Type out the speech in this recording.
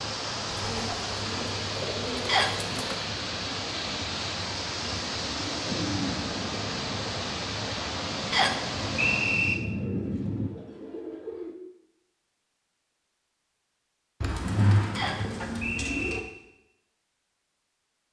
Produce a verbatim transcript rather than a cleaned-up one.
(no speech)